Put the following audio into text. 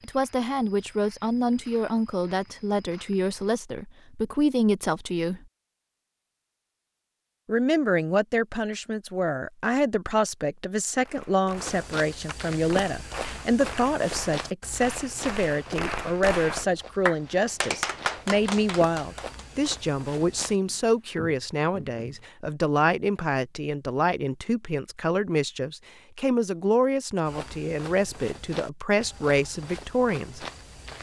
It was the hand which wrote unknown to your uncle that letter to your solicitor, bequeathing itself to you. Remembering what their punishments were, I had the prospect of a second long separation from Yoletta, and the thought of such excessive severity, or rather of such cruel injustice, made me wild. This jumble, which seems so curious nowadays, of delight in piety and delight in twopence-colored mischiefs, came as a glorious novelty and respite to the oppressed race of Victorians.